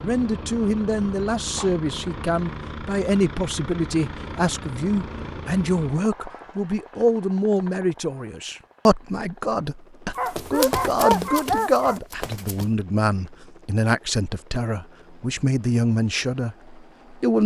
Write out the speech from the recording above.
Render to him then the last service he can by any possibility ask of you, and your work will be all the more meritorious." "Oh, my God! Good God! Good God!" added the wounded man in an accent of terror which made the young man shudder. "You will